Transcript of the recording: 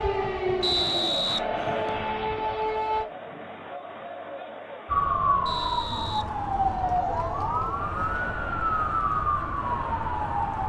(no speech)